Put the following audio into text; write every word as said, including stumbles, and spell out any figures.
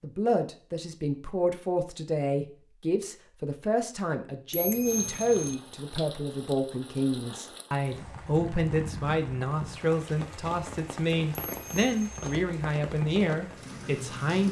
The blood that is being poured forth today gives, for the first time, a genuine tone to the purple of the Balkan kings. I opened its wide nostrils and tossed its mane. Then, rearing high up in the air, its hind